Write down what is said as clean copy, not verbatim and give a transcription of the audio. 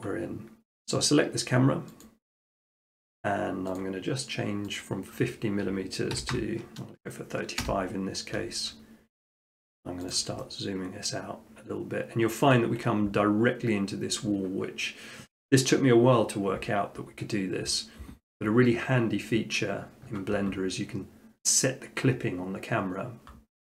we're in. So I select this camera and I'm going to just change from 50mm to, I'll go for 35 in this case. I'm going to start zooming this out a little bit, and you'll find that we come directly into this wall, which this took me a while to work out that we could do this, but a really handy feature in Blender is you can set the clipping on the camera.